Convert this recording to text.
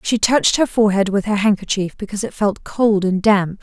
She touched her forehead with her handkerchief because it felt cold and damp.